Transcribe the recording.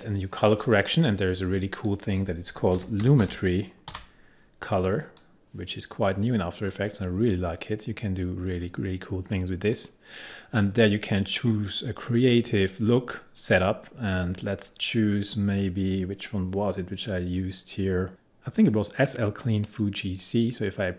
a new color correction, and there's a really cool thing that is called Lumetri color, which is quite new in After Effects, and I really like it. You can do really cool things with this. And there you can choose a creative look setup, and let's choose maybe, which one was it, which I used here? I think it was SL Clean Fuji C. So if I